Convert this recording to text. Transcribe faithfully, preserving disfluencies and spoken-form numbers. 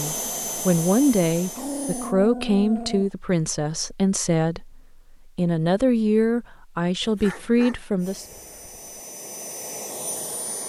when one day the crow came to the princess and said, "In another year I shall be freed from this."